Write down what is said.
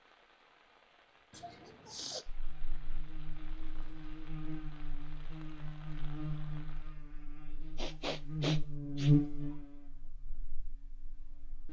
(no speech)